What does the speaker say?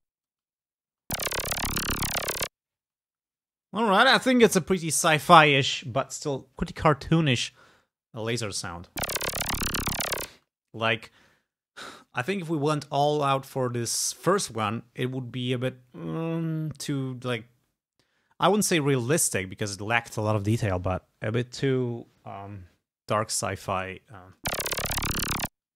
Alright, I think it's a pretty sci-fi-ish, but still pretty cartoonish laser sound. Like, I think if we went all out for this first one, it would be a bit too, like, I wouldn't say realistic because it lacked a lot of detail, but a bit too dark sci-fi